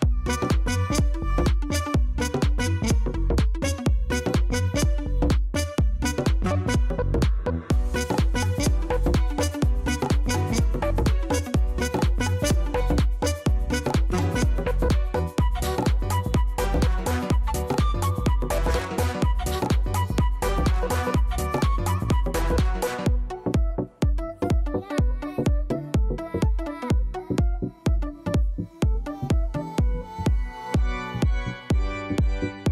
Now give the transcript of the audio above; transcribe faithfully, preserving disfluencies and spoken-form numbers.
(no speech)